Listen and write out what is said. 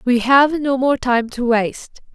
We have no more time to waste.